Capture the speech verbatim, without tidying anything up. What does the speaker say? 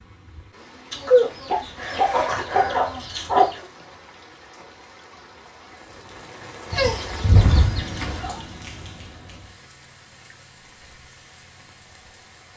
(no speech)